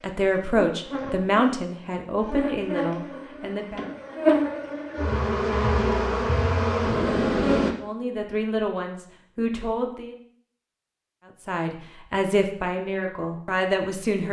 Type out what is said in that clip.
At their approach, the mountain had opened a little, and only the three little ones, who told the outside, as if by a miracle, cry that was soon heard.